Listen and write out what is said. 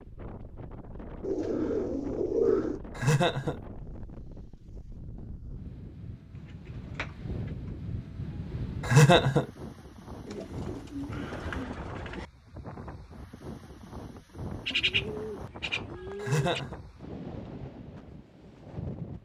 (no speech)